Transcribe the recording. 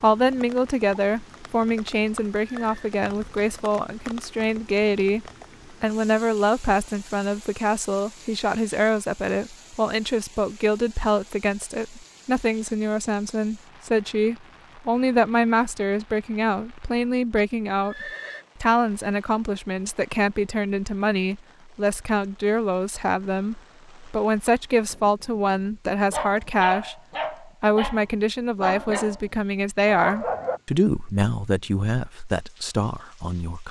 All then mingle together, forming chains and breaking off again with graceful, unconstrained gaiety, and whenever Love passed in front of the castle, he shot his arrows up at it, while Interest spoke gilded pellets against it. "Nothing, Señor Samson," said she, "only that my master is breaking out, plainly breaking out talents and accomplishments that can't be turned into money, lest Count Dirlos have them. But when such gifts fall to one that has hard cash, I wish my condition of life was as becoming as they are." "To do, now that you have that star on your